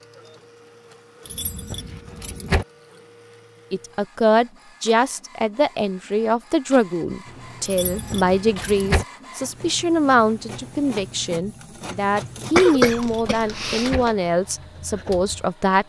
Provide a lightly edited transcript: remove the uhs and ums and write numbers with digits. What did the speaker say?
It occurred just at the entry of the Dragoon, till by degrees suspicion amounted to conviction that he knew more than anyone else supposed of that